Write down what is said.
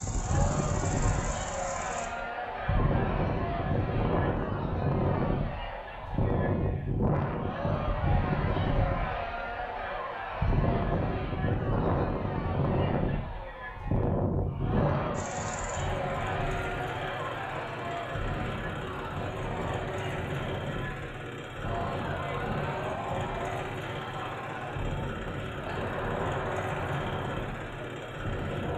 (no speech)